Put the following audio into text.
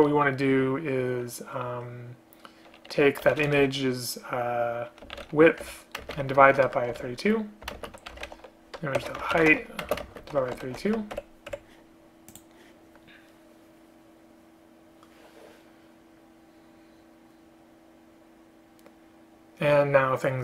What we want to do is take that image's width and divide that by 32. Image height divided by 32. And now things